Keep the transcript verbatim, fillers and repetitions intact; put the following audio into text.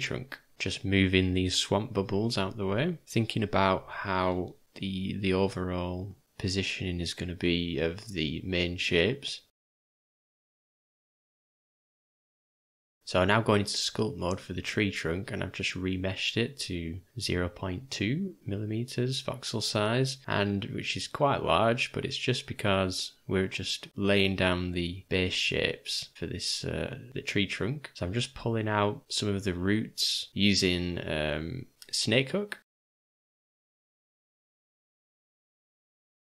trunk. Just moving these swamp bubbles out the way, thinking about how the the overall positioning is going to be of the main shapes. So I'm now going into sculpt mode for the tree trunk, and I've just remeshed it to zero point two millimeters voxel size, and which is quite large, but it's just because we're just laying down the base shapes for this uh, the tree trunk. So I'm just pulling out some of the roots using um, snake hook.